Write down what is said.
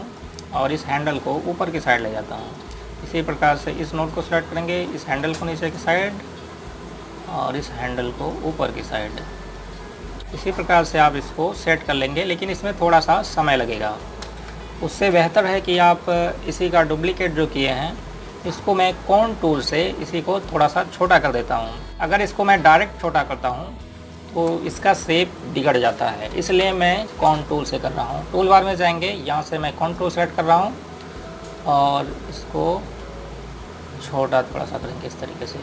और इस हैंडल को ऊपर की साइड ले जाता हूँ। इसी प्रकार से इस नोट को सेलेक्ट करेंगे, इस हैंडल को नीचे की साइड और इस हैंडल को ऊपर की साइड। इसी प्रकार से आप इसको सेट कर लेंगे, लेकिन इसमें थोड़ा सा समय लगेगा। उससे बेहतर है कि आप इसी का डुप्लीकेट जो किए हैं इसको मैं कॉन्टूर से इसी को थोड़ा सा छोटा कर देता हूँ। अगर इसको मैं डायरेक्ट छोटा करता हूँ तो इसका शेप बिगड़ जाता है, इसलिए मैं कॉन्टूर से कर रहा हूँ। टूल बार में जाएंगे, यहाँ से मैं कॉन्टूर सेलेक्ट कर रहा हूँ और इसको छोटा थोड़ा सा करेंगे इस तरीके से।